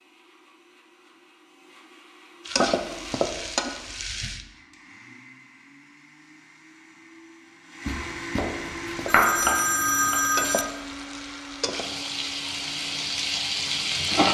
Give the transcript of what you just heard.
(no speech)